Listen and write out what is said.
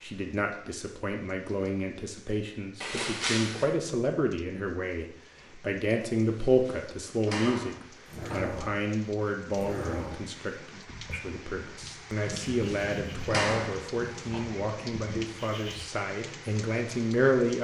She did not disappoint my glowing anticipations, but became quite a celebrity in her way by dancing the polka to slow music on a pine board ballroom constructed for the purpose. When I see a lad of 12 or 14 walking by his father's side and glancing merrily